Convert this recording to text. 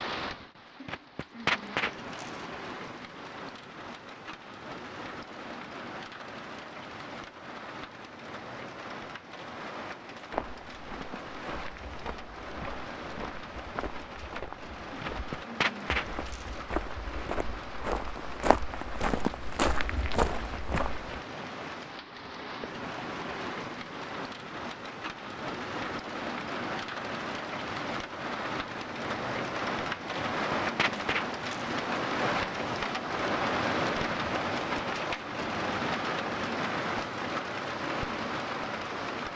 (no speech)